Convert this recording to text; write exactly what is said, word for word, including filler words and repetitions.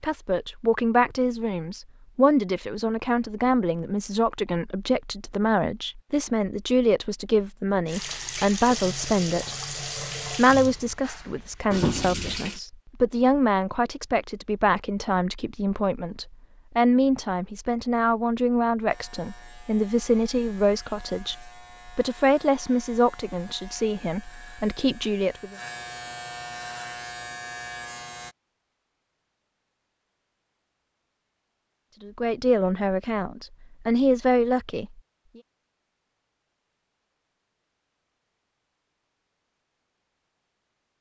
Cuthbert, walking back to his rooms, wondered if it was on account of the gambling that Missus Octagon objected to the marriage. This meant that Juliet was to give the money and Basil to spend it. Mallow was disgusted with this candid selfishness, but the young man quite expected to be back in time to keep the appointment, and meantime he spent an hour wandering round Rexton in the vicinity of Rose Cottage, but afraid lest Missus Octagon should see him and keep Juliet with him. A great deal on her account, and he is very lucky.